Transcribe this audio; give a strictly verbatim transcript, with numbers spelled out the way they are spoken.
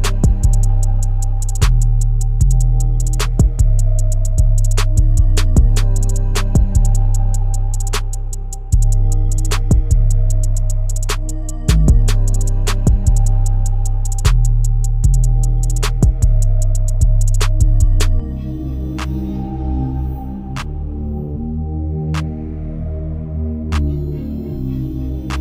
(no speech)